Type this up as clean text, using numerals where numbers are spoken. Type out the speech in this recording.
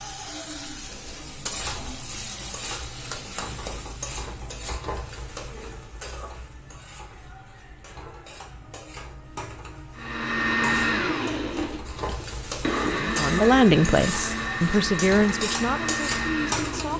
On the landing place. And perseverance which not only